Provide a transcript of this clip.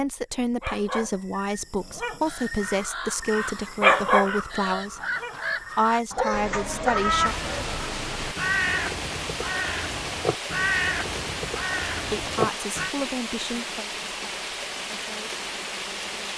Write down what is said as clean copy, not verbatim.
Hands that turn the pages of wise books also possessed the skill to decorate the hall with flowers. Eyes tired with study shut. Hearts as full of ambition.